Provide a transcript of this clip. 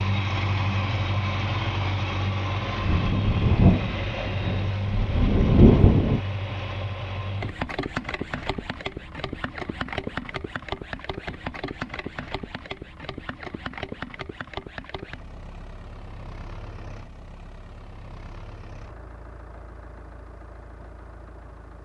(no speech)